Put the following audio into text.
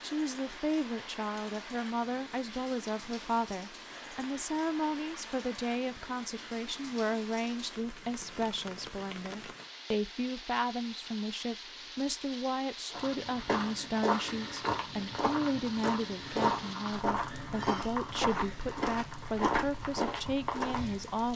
She is the favorite child of her mother as well as of her father, and the ceremonies for the day of consecration were arranged with especial splendor. A few fathoms from the ship Mr. Wyatt stood up in the stern sheets, and coolly demanded of Captain Harville that the boat should be put back for the purpose of taking in his awful